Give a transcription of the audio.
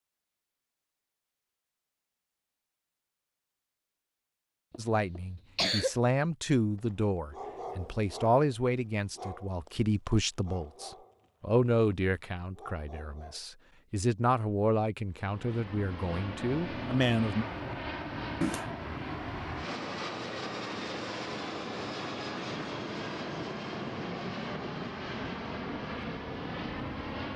Lightning, he slammed to the door and placed all his weight against it while Kitty pushed the bolts. "Oh no, dear Count," cried Aramis. "Is it not a warlike encounter that we are going to?" A man of...